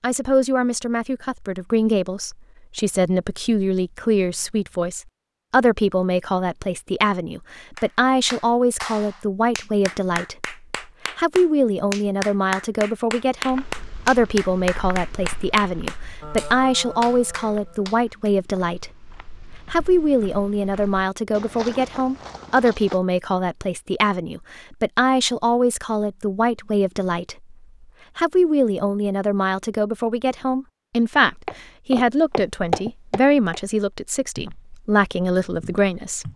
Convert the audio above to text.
"I suppose you are Mr. Matthew Cuthbert of Green Gables," she said in a peculiarly clear, sweet voice. "Other people may call that place the Avenue, but I shall always call it the White Way of Delight. Have we really only another mile to go before we get home? Other people may call that place the Avenue, but I shall always call it the White Way of Delight. Have we really only another mile to go before we get home? Other people may call that place the Avenue, but I shall always call it the White Way of Delight. Have we really only another mile to go before we get home?" In fact, he had looked at 20 very much as he looked at 60, lacking a little of the greyness.